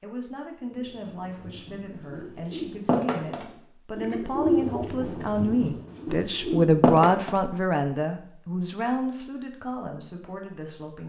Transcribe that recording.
It was not a condition of life which fitted her, and she could see in it, but an appalling and hopeless ennui, with a broad front veranda, whose round fluted columns supported the sloping